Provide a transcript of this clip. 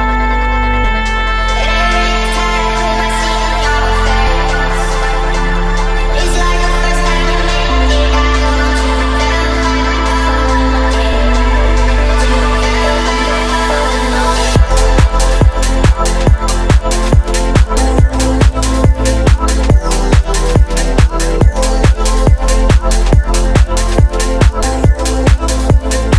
(no speech)